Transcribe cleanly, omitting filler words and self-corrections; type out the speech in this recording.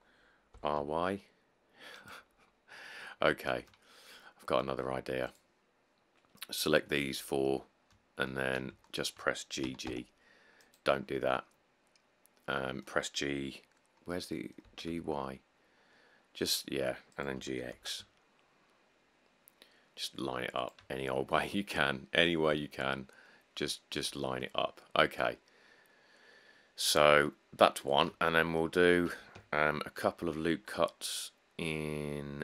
RY. Okay, I've got another idea. Select these 4 and then just press GG. Don't do that. Press G. Where's the GY? Just, yeah, and then GX. Just line it up any old way you can, any way you can. Just line it up. Okay. So that's one, and then we'll do a couple of loop cuts in